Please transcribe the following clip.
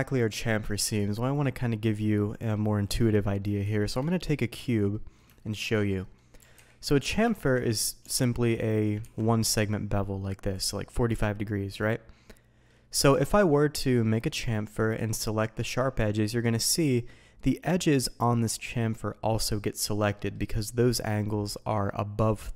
exactly our chamfer seems. Well, I want to kind of give you a more intuitive idea here. So I'm going to take a cube and show you. So a chamfer is simply a one segment bevel like this, so like 45 degrees, right? So if I were to make a chamfer and select the sharp edges, you're going to see the edges on this chamfer also get selected because those angles are above